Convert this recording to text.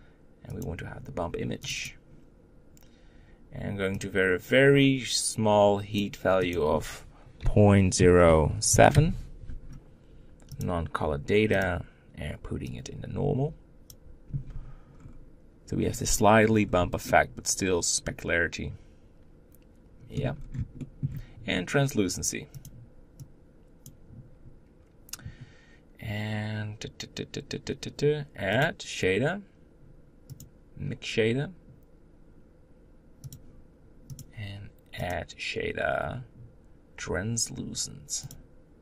and we want to have the bump image. And I'm going to very small heat value of 0.07, non-colored data, and putting it in the normal. So we have this slightly bump effect, but still specularity. Yeah. And translucency. And add shader, mix shader, and add shader translucent.